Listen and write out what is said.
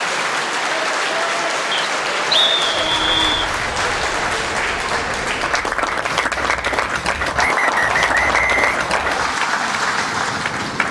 (no speech)